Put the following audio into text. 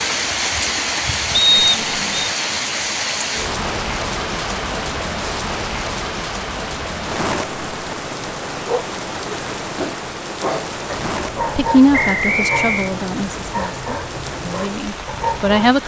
Picking up after his trouble about Mrs. Bassett. Really. But I have a